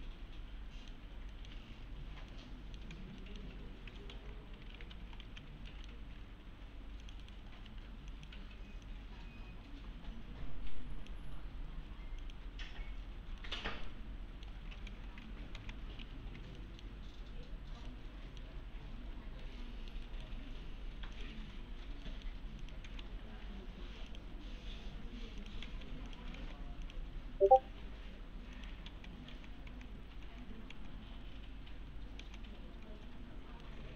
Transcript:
(no speech)